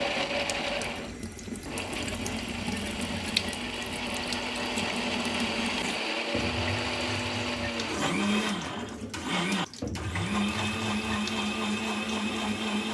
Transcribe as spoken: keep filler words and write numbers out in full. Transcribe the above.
(no speech)